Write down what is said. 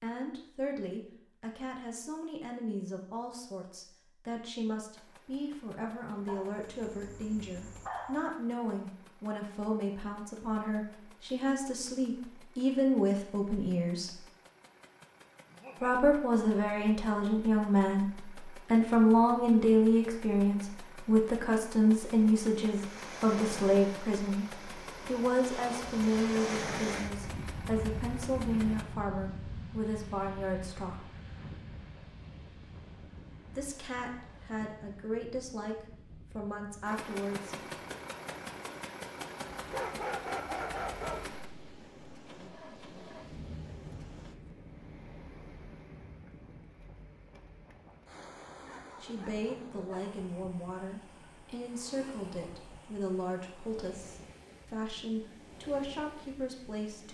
And thirdly, a cat has so many enemies of all sorts that she must be forever on the alert to avert danger. Not knowing when a foe may pounce upon her, she has to sleep even with open ears. Robert was a very intelligent young man, and from long and daily experience with the customs and usages of the slave prison, he was as familiar with business as a Pennsylvania farmer with his barnyard straw. This cat had a great dislike for months afterwards. She bathed the leg in warm water and encircled it with a large poultice fashioned to a shopkeeper's place